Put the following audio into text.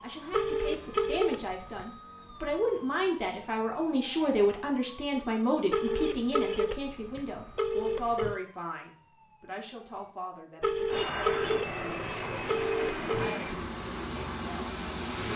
I shall have to pay for the damage I've done, but I wouldn't mind that if I were only sure they would understand my motive in peeping in at their pantry window. Well, it's all very fine, but I shall tell Father that it isn't